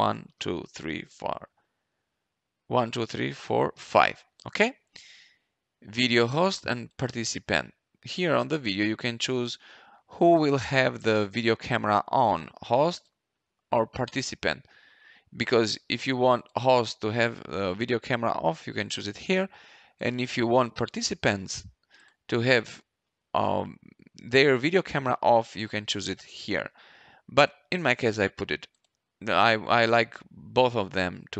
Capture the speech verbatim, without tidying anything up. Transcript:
one, two, three, four. one, two, three, four, five. Okay. Video host and participant. Here on the video, you can choose who will have the video camera on, host or participant. Because if you want host to have the video camera off, you can choose it here. And if you want participants to have um, their video camera off, you can choose it here. But in my case, I put it, I, I like both of them to